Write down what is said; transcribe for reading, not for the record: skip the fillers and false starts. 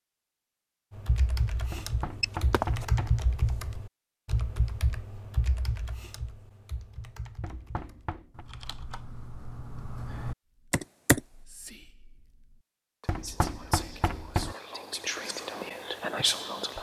(no speech)